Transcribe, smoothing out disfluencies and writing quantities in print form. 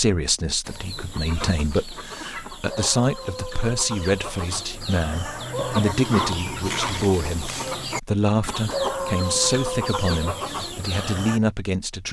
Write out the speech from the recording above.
seriousness that he could maintain, but at the sight of the pursy red-faced man and the dignity which he bore him, the laughter came so thick upon him that he had to lean up against a tree